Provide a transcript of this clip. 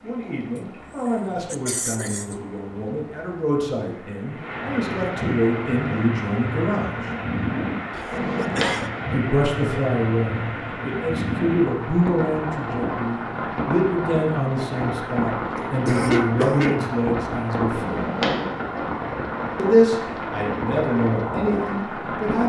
One evening, while my master was dining with a young woman at a roadside inn, I was left to wait in the adjoining garage. He brushed the fly away. It executed a boomerang trajectory, lit again on the same spot, and began rubbing its legs as before. For this, I had never known anything but